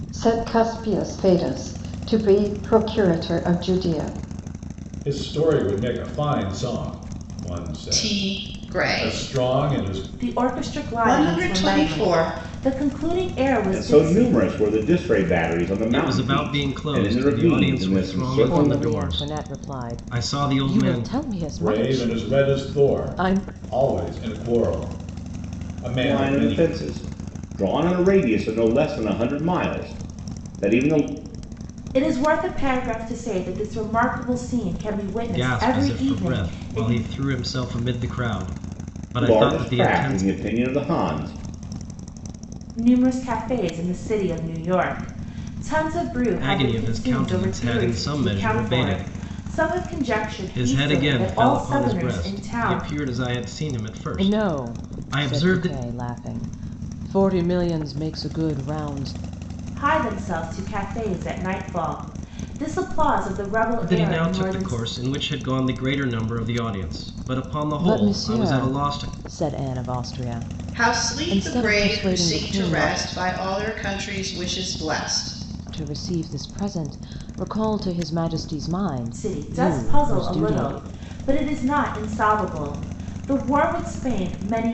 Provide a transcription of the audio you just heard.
set Cuspius Fadus to be procurator of Judea. His story would make a fine song, one said. T. Gray. As strong and as... The orchestra glided. 124. The concluding air was... And so numerous were the disray batteries on the mountain. It was about being closed, and the audience went thronging on the doors. Replied, I saw the old man. Tell me as much. Brave and as red as Thor. I'm always in a quarrel. A man line of defenses, drawn on a radius of no less than 100 miles. That even though... It is worth a paragraph to say that this remarkable scene can be witnessed every evening. For breath, while he threw himself amid the crowd. But I thought that the intense... in the opinion of the Hans. Numerous cafes in the city of New York. Tons of brew agony of his countenance had in some measure abated. Some have conjectured his head again fell upon his breast. He appeared as I had seen him at first. No, I observed it, laughing. 40 millions makes a good round. Hide themselves to cafes at nightfall. This applause of the rebel that he now took the course in which had gone the greater number of the audience. But upon the whole, monsieur, I was at a loss to... said Anne of Austria. How sleep the brave who seek to rest by all their country's wishes blessed. To receive this present, recall to his majesty's mind. City does puzzle a little, but it is not insolvable. The war with Spain, many